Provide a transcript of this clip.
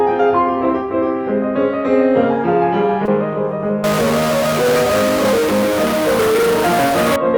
(no speech)